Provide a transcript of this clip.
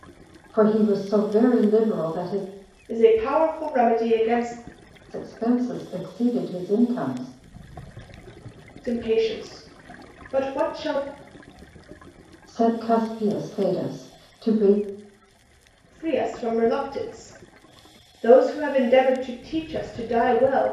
For he was so very liberal that it is a powerful remedy against expenses exceeded his incomes. Impatience. But what shall... Said Caspius Thedas, to be... Free us from reluctance. Those who have endeavored to teach us to die well